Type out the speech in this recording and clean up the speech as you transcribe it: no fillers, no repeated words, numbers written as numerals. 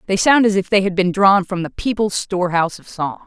They sound as if they had been drawn from the people's storehouse of song.